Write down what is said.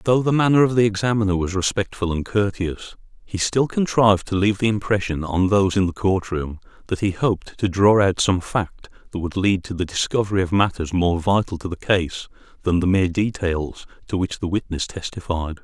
Though the manner of the examiner was respectful and courteous, he still contrived to leave the impression on those in the courtroom that he hoped to draw out some fact that would lead to the discovery of matters more vital to the case than the mere details to which the witness testified.